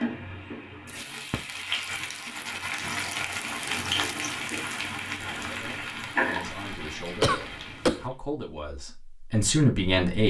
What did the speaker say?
How cold it was, and soon it began to ache.